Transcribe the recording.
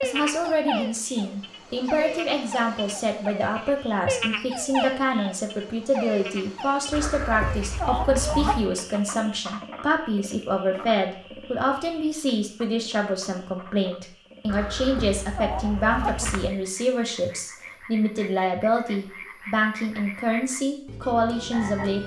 As has already been seen, the imperative example set by the upper class in fixing the canons of reputability fosters the practice of conspicuous consumption. Puppies, if overfed, will often be seized with this troublesome complaint. Are changes affecting bankruptcy and receiverships, limited liability, banking and currency, coalitions of labor